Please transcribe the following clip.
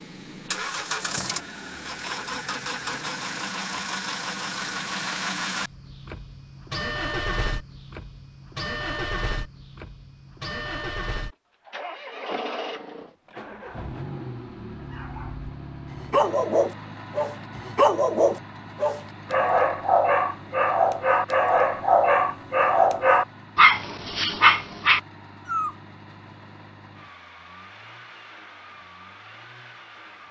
(no speech)